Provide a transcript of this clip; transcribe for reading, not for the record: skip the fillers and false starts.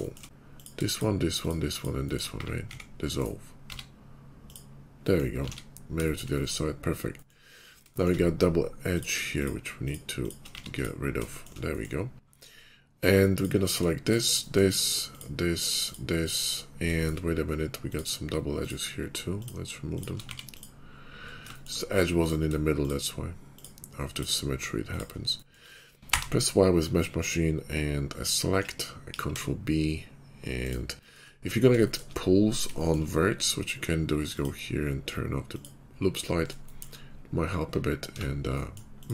This one, this one, this one, and this one, right? Dissolve. There we go. Mirror to the other side. Perfect. Now we got double edge here, which we need to get rid of. There we go. And we're gonna select this, and wait a minute, we got some double edges here too. Let's remove them. This edge wasn't in the middle, that's why. After symmetry it happens. Press Y with Mesh Machine and I select, I Control B, and if you're gonna get pulls on verts, what you can do is go here and turn off the loop slide. It might help a bit, and